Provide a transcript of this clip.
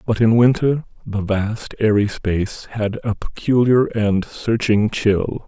But in winter, the vast, airy space had a peculiar and searching chill.